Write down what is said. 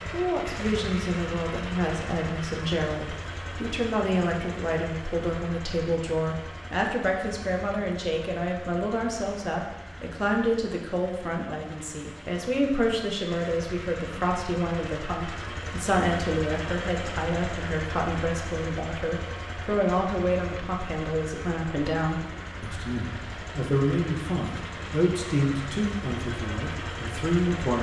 What visions in a world that has Agnes and Gerald? He turned on the electric light and pulled open the table drawer. After breakfast, Grandmother and Jake and I bundled ourselves up and climbed into the cold front wagon seat. As we approached the Shimerdas, we heard the frosty whine of the pump and saw Aunt Talia, her head tied up and her cotton dress blown about her, throwing all her weight on the pump handle as it went up and down. Of the remaining 5, Rhodes steamed 2 unto 5 and 3 required